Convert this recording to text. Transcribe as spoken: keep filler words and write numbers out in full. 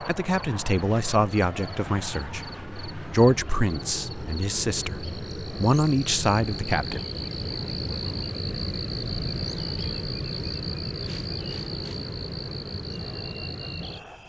At the captain's table I saw the object of my search, George Prince and his sister, one on each side of the captain.